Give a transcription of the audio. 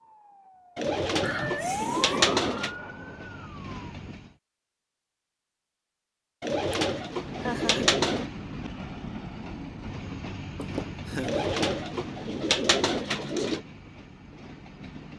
Haha.